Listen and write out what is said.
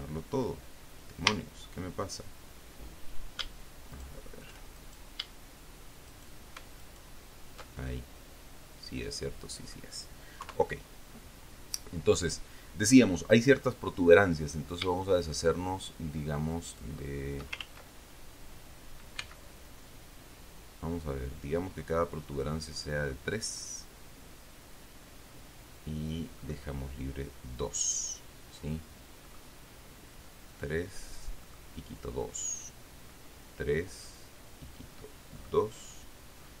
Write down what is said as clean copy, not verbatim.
Darlo todo. Demonios, ¿qué me pasa? A ver. Ahí. Sí, es cierto, sí es. Ok. Entonces, decíamos, hay ciertas protuberancias. Entonces vamos a deshacernos, digamos, de... Vamos a ver, digamos que cada protuberancia sea de 3. Y dejamos libre 2. ¿Sí? 3 y quito 2. 3 y quito 2.